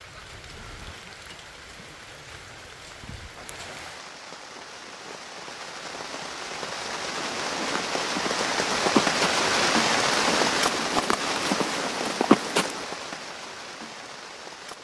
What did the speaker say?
(no speech)